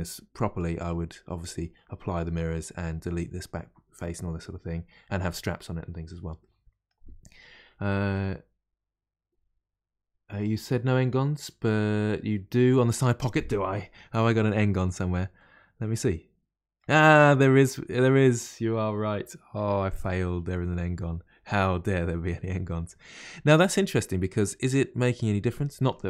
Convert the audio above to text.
properly, I would obviously apply the mirrors and delete this back face and all this sort of thing, and have straps on it and things as well. You said no N-gons, but you do on the side pocket, do I? Oh, I got an N-gon somewhere. Let me see. Ah, there is. You are right. Oh, I failed. There is an N-gon. How dare there be any N-gons? Now that's interesting, because is it making any difference? Not that